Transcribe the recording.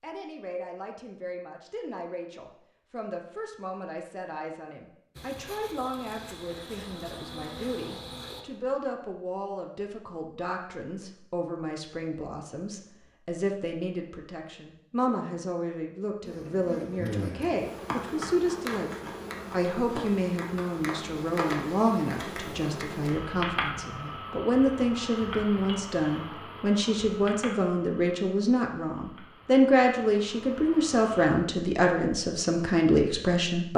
At any rate, I liked him very much, didn't I, Rachel? From the first moment I set eyes on him. I tried long afterward, thinking that it was my duty, to build up a wall of difficult doctrines over my spring blossoms, as if they needed protection. Mama has already looked at a villa near Torquay, which will suit us delightfully. I hope you may have known Mr. Rowland long enough to justify your confidence in him. But when the thing should have been once done, when she should once have owned that Rachel was not wrong, then gradually she could bring herself round to the utterance of some kindly expression.